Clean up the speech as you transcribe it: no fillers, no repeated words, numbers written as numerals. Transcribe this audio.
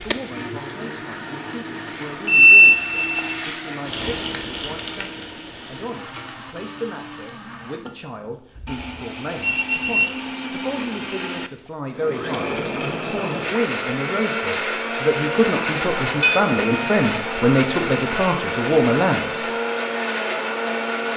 The woman was so tightly seated for a wooden ball, which the knight fitted with his white satin, and on it he placed the mattress with the child, whom he called May, upon it. Before he was big enough to fly very high, he had torn his wings on the road trip, so that he could not keep up with his family and friends when they took their departure to warmer lands.